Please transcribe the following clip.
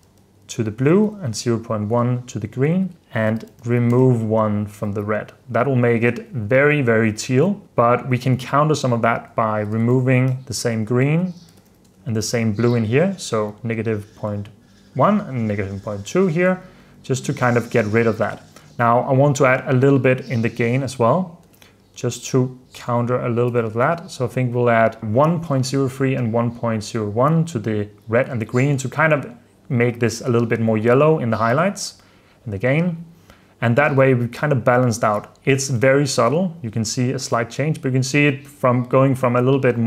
to the blue and 0.1 to the green, and remove 1 from the red. That will make it very, very teal, but we can counter some of that by removing the same green and the same blue in here. So -0.1 and -0.2 here, just to kind of get rid of that. Now I want to add a little bit in the gain as well, just to counter a little bit of that. So I think we'll add 1.03 and 1.01 to the red and the green to kind of make this a little bit more yellow in the highlights, in the gain. And that way we kind of balanced out. It's very subtle. You can see a slight change, but you can see it from going from a little bit